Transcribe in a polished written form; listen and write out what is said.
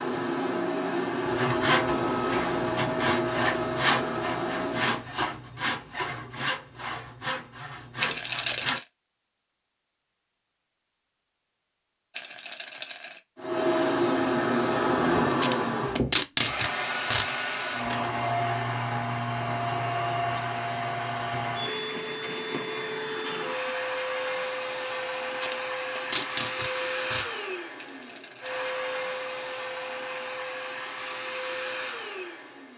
(no speech)